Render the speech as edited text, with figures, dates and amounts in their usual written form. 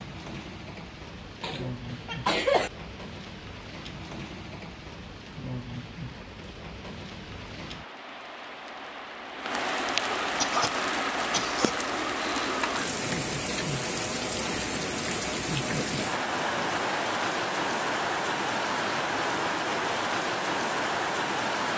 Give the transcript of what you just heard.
(no speech)